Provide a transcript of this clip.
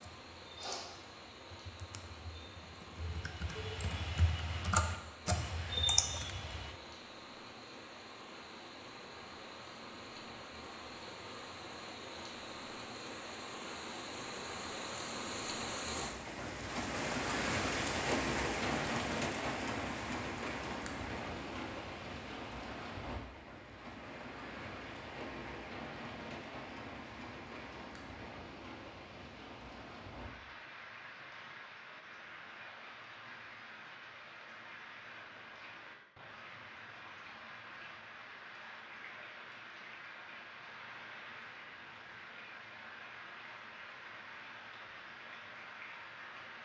(no speech)